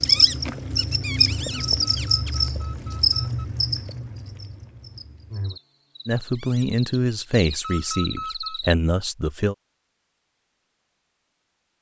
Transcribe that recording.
ineffably into his face received, and thus the film